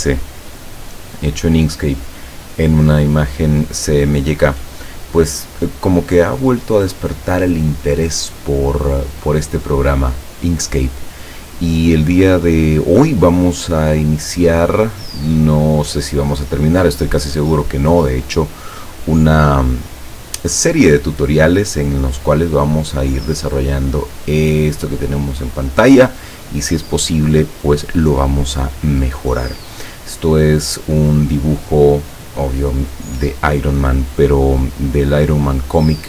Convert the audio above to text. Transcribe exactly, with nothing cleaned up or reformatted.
hecho en Inkscape en una imagen C M Y K, pues como que ha vuelto a despertar el interés por, por este programa Inkscape. Y el día de hoy vamos a iniciar, no sé si vamos a terminar, estoy casi seguro que no, de hecho, una serie de tutoriales en los cuales vamos a ir desarrollando esto que tenemos en pantalla, y si es posible pues lo vamos a mejorar. Esto es un dibujo obvio de Iron Man, pero del Iron Man cómic